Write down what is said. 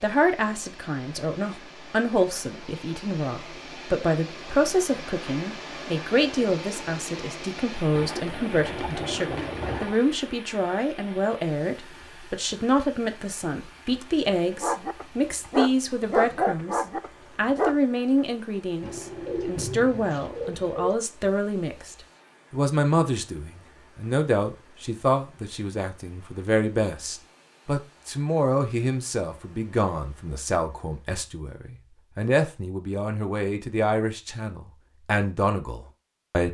The hard acid kinds are not unwholesome if eaten raw, but by the process of cooking, a great deal of this acid is decomposed and converted into sugar. The room should be dry and well aired, but should not admit the sun. Beat the eggs, mix these with the breadcrumbs, add the remaining ingredients, and stir well until all is thoroughly mixed. It was my mother's doing, and no doubt she thought that she was acting for the very best. But tomorrow he himself would be gone from the Salcombe estuary, and Ethne would be on her way to the Irish Channel and Donegal.